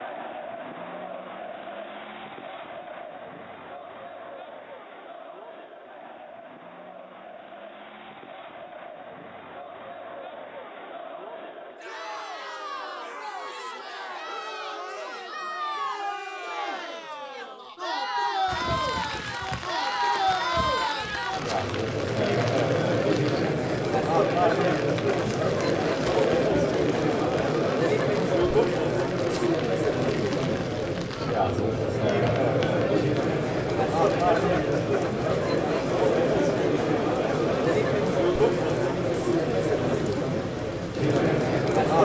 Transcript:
(no speech)